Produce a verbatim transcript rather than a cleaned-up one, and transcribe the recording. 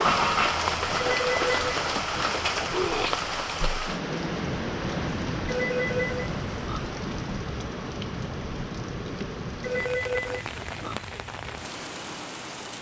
(no speech)